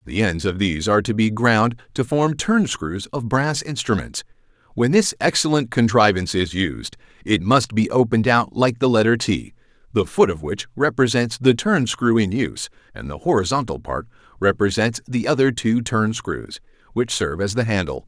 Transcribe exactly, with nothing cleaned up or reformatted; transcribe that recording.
The ends of these are to be ground to form turn screws of brass instruments. When this excellent contrivance is used, it must be opened out like the letter T, the foot of which represents the turn screw in use, and the horizontal part represents the other two turn screws, which serve as the handle.